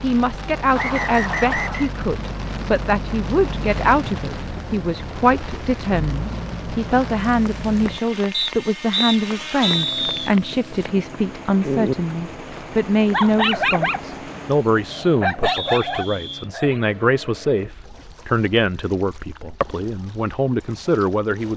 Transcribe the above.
he must get out of it as best he could, but that he would get out of it, he was quite determined. He felt a hand upon his shoulder that was the hand of a friend, and shifted his feet uncertainly, but made no response. Nolbury soon put the horse to rights, and seeing that Grace was safe, turned again to the work people and went home to consider whether he would